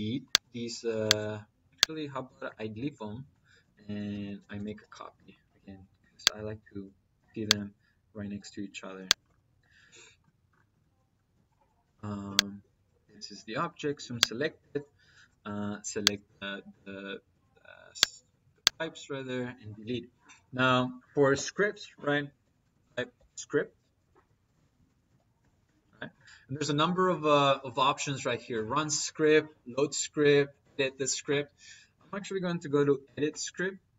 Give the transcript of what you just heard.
this actually, how about I delete them and I make a copy again, because I like to see them right next to each other. This is the object, zoom selected, select the pipes rather, and delete. Now for scripts, right, type script, right, and there's a number of options right here: run script, load script, edit the script. I'm actually going to go to edit script